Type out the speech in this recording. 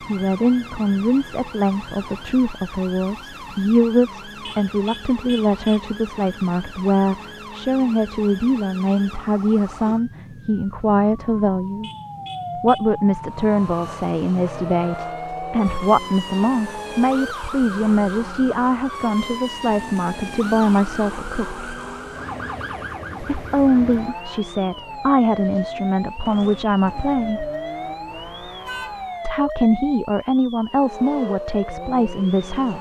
Noureddin, convinced at length of the truth of her words, yielded and reluctantly led her to the slave market where, showing her to a dealer named Hadi Hassan, he inquired her value. What would Mr. Turnbull say in his debate? And what, Mr. Monk? May it please your Majesty, I have gone to the slave market to buy myself a cook. If only, she said, I had an instrument upon which I might play. How can he or anyone else know what takes place in this house?